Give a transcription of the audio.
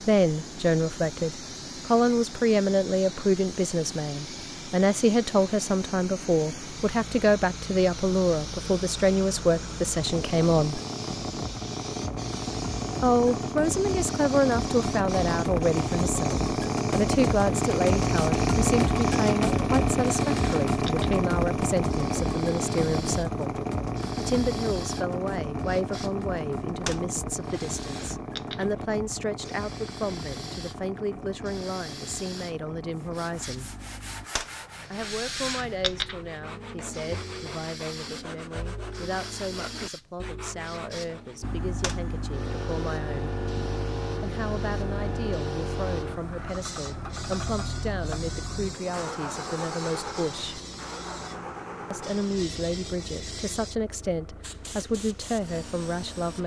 Then, Joan reflected, Colin was preeminently a prudent businessman, and as he had told her some time before, would have to go back to the Upper Leura before the strenuous work of the session came on. Oh, Rosamond is clever enough to have found that out already for herself, and the two glanced at Lady Talent, who seemed to be playing up quite satisfactorily to the female representatives of the ministerial circle. The timbered hills fell away, wave upon wave, into the mists of the distance, and the plains stretched outward from them to the faintly glittering line the sea made on the dim horizon. "I have worked all my days till now," he said, reviving a bitter memory, "without so much as a plot of sour earth as big as your handkerchief to call my own." And how about an ideal thrown from her pedestal and plumped down amid the crude realities of the nethermost bush? And amuse Lady Bridget to such an extent as would deter her from rash love